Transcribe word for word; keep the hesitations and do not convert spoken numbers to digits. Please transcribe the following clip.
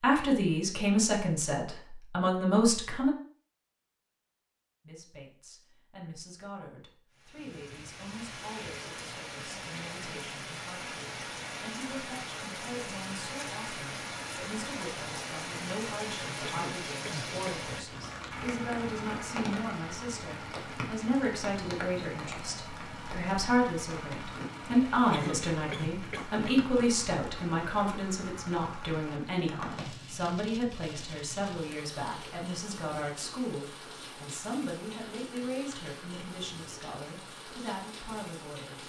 After these came a second set. Among the most common Miss Bates and Missus Goddard, three ladies almost always at the service in meditation and heartbeat, and who were fetched from the colored man so often that Mister Woodhouse thought with no hardship to either James or the persons. Isabella does not seem more my sister, has never excited a greater interest, perhaps hardly so great. And I, Mister Knightley, am equally stout in my confidence of its not doing them any harm. Somebody had placed her several years back at Missus Goddard's school, and somebody had lately raised her from the condition of scholar to that of parlour boarder.